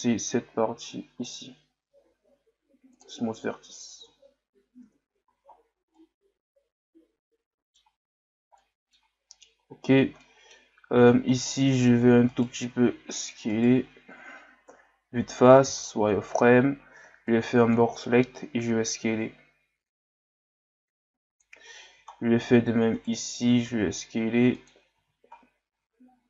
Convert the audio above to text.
c'est cette partie ici, smooth vertex. Ok, ici je vais un tout petit peu scaler, vue de face, wireframe, je vais faire un border select et je vais scaler. Je le fais de même ici, je vais scaler.